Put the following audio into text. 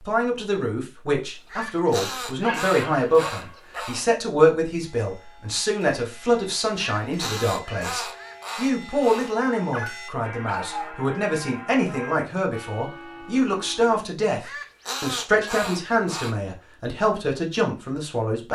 Flying up to the roof, which, after all, was not very high above him, he set to work with his bill and soon let a flood of sunshine into the dark place. "You poor little animal," cried the mouse, who had never seen anything like her before. "You look starved to death," and stretched out his hands to Maya and helped her to jump from the swallow's back.